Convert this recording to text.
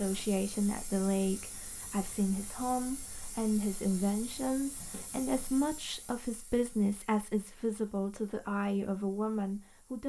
association at the lake. I've seen his home and his inventions, and as much of his business as is visible to the eye of a woman who